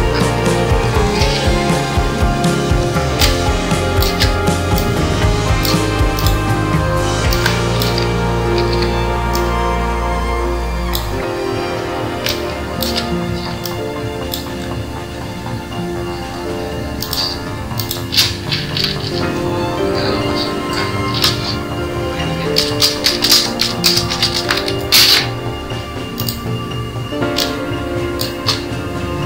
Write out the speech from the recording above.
(no speech)